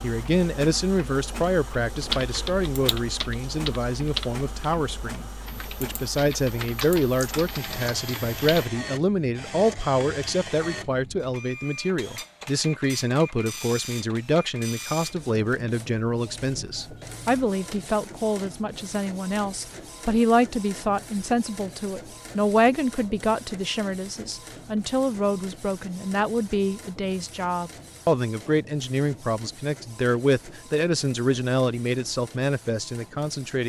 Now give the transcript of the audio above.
Here again, Edison reversed prior practice by discarding rotary screens and devising a form of tower screen, which besides having a very large working capacity by gravity, eliminated all power except that required to elevate the material. This increase in output, of course, means a reduction in the cost of labor and of general expenses. I believed he felt cold as much as anyone else, but he liked to be thought insensible to it. No wagon could be got to the Shimerdas until a road was broken, and that would be a day's job. Solving of great engineering problems connected therewith, that Edison's originality made itself manifest in the concentrating